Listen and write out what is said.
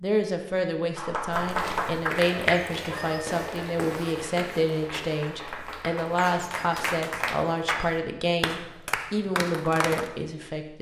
There is a further waste of time and a vain effort to find something that will be accepted in exchange, and the lies offsets a large part of the game, even when the barter is effective.